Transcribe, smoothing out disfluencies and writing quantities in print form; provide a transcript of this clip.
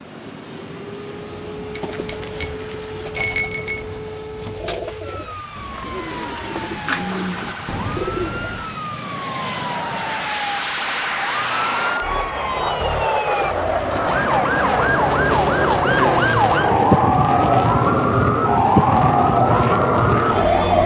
(no speech)